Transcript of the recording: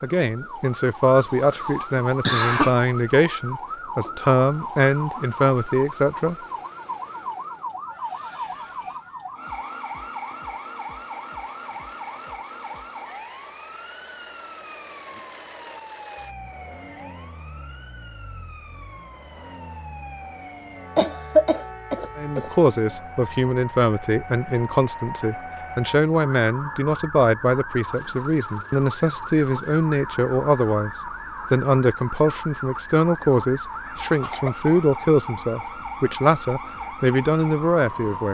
Again, insofar as we attribute to them anything implying negation, as term, end, infirmity, etc., the causes of human infirmity and inconstancy, and shown why men do not abide by the precepts of reason, the necessity of his own nature or otherwise, then under compulsion from external causes shrinks from food or kills himself, which latter may be done in a variety of ways.